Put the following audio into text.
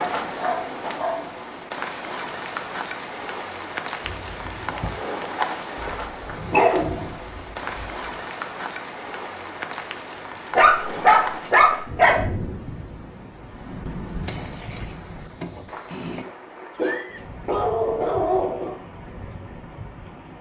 (no speech)